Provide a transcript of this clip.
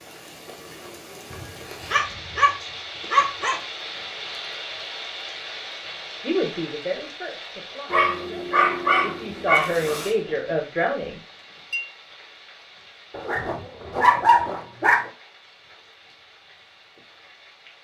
You would be the very first to fly if you saw her in danger of drowning.